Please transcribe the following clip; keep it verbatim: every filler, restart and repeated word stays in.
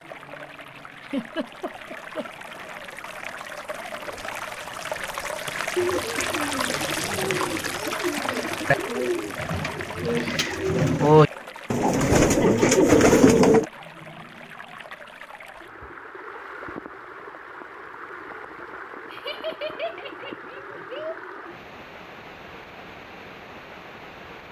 Oh.